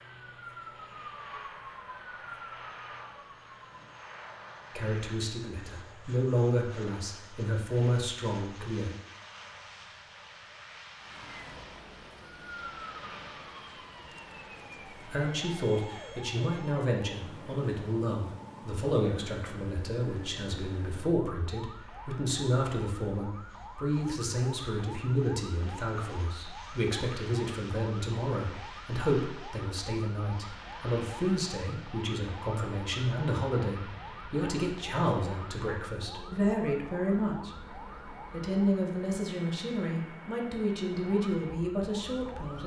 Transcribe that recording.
Characteristic letter, no longer, alas, in her former strong clear. And she thought that she might now venture on a little love. The following extract from a letter, which has been before printed, written soon after the former, breathes the same spirit of humility and thankfulness. We expect a visit from them tomorrow, and hope they will stay the night. And on Thursday, which is a confirmation and a holiday, we are to get Charles out to breakfast. Varied very much. The tending of the necessary machinery might to each individual be but a short part